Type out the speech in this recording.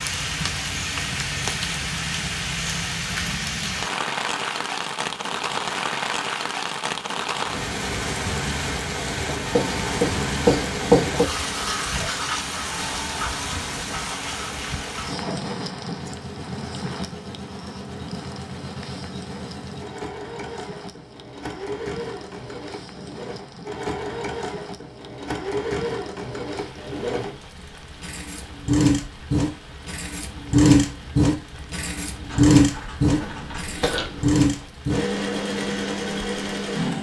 (no speech)